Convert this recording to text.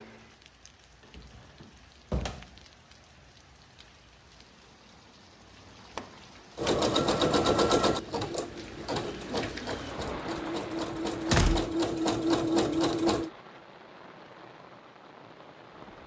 (no speech)